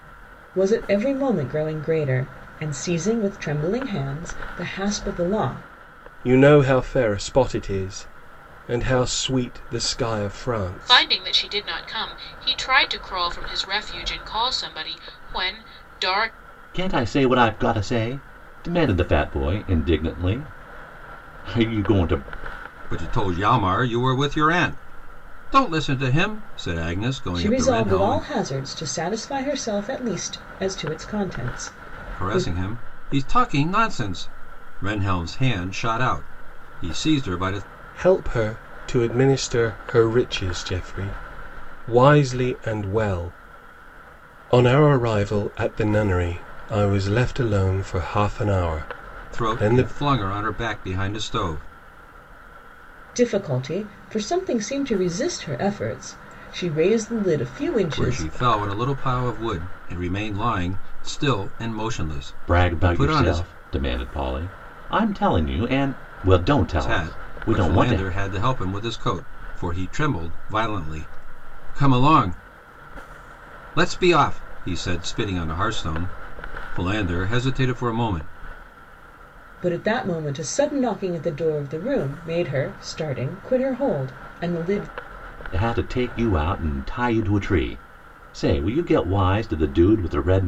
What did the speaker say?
was at every moment growing greater, and seizing with trembling hands the hasp of the lock. "You know how fair a spot it is, and how sweet the sky of France." Finding that she did not come, he tried to crawl from his refuge and call somebody, when, dark... "Can't I say what I've got to say?" demanded the fat boy indignantly. "Are you going to..." "But you told Hjalmar you were with your aunt." "Don't listen to him," said Agnes, going up the red hill. She resolved at all hazards to satisfy herself at least as to its contents. Caressing him. "He's talking nonsense." Rehnhjelm's hand shot out. He seized her by the... "Help her to administer her riches, Geoffrey, wisely and well. On our arrival at the nunnery, I was left alone for half an hour." Then flung her on her back behind the stove. Difficulty, for something seemed to resist her efforts. She raised the lid a few inches, where she fell in a little pile of wood, and remained lying, still and motionless. "Brag about yourself," demanded Polly. "I'm telling you, and... well, don't tell us. We don't want to..." had to help him with his coat, for he trembled violently. "Come along. Let's be off," he said, spitting on the hearthstone. Philander hesitated for a moment. But at that moment a sudden knocking at the door of the room made her, starting, quit her hold, and the lid... "They had to take you out and tie you to a tree. Say, will you get wise to the dude with the red